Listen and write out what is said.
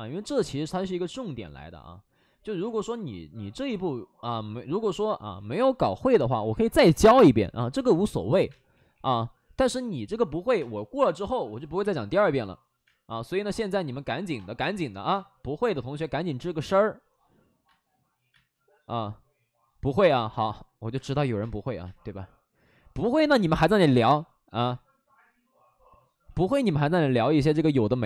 因为这其实才是一个重点来的啊。就如果说你这一步啊如果说没有搞会的话，我可以再教一遍啊，这个无所谓啊。但是你这个不会，我过了之后我就不会再讲第2遍了啊。所以呢，现在你们赶紧的啊，不会的同学赶紧吱个声儿啊。不会啊，好，我就知道有人不会啊，对吧？不会呢，你们还在那里聊啊。不会，你们还在那里聊一些这个有的没。